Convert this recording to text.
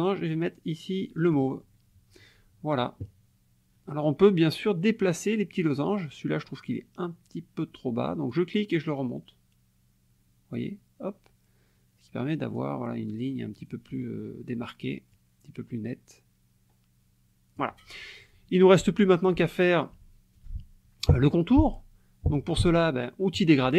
Je vais mettre ici le mauve. Voilà. Alors on peut bien sûr déplacer les petits losanges. Celui-là, je trouve qu'il est un petit peu trop bas. Donc je clique et je le remonte. Vous voyez, hop. Ce qui permet d'avoir voilà, une ligne un petit peu plus démarquée, un petit peu plus nette. Voilà. Il ne nous reste plus maintenant qu'à faire le contour. Donc pour cela, outil dégradé.